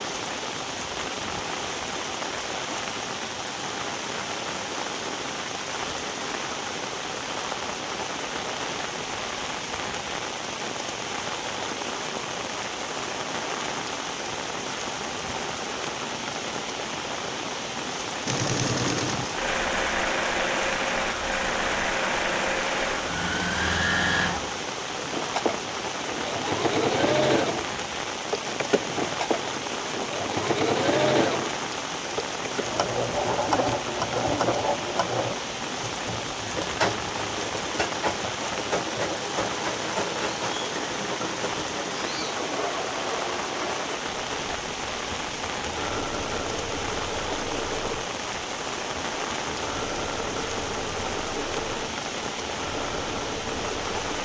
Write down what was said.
(no speech)